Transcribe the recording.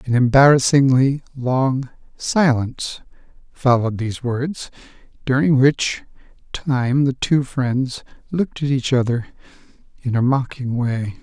An embarrassingly long silence followed these words, during which time the two friends looked at each other in a mocking way.